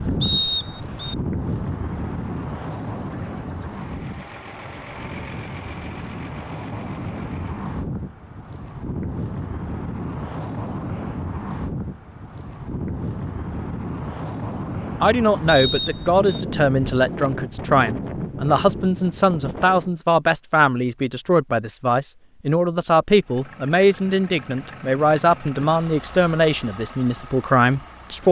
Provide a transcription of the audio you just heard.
I do not know but that God is determined to let drunkards triumph, and the husbands and sons of thousands of our best families be destroyed by this vice, in order that our people, amazed and indignant, may rise up and demand the extermination of this municipal crime.